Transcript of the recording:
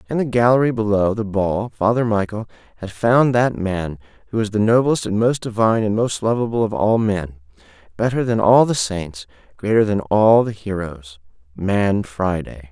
In the gallery below the ball, Father Michael had found that man who was the noblest and most divine and most lovable of all men, better than all the saints, greater than all the heroes, Man Friday.